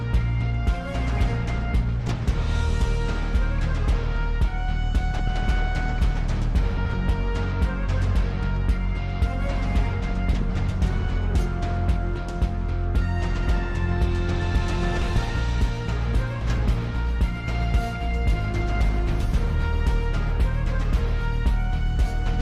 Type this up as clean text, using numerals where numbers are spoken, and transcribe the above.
(no speech)